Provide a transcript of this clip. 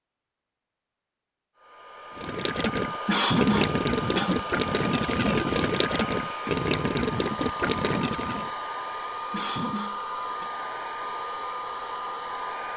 (no speech)